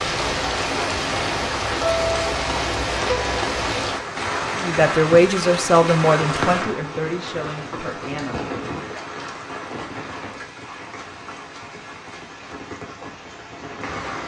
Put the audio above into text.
That their wages are seldom more than 20 or 30 shillings per annum.